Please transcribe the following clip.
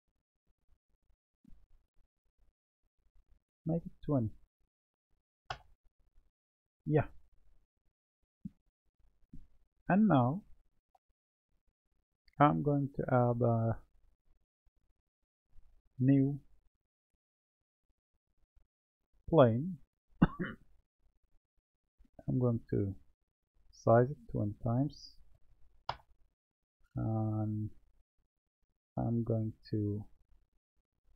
Make it 20. Yeah. And now I'm going to add a new plane. I'm going to size it 20 times, and I'm going to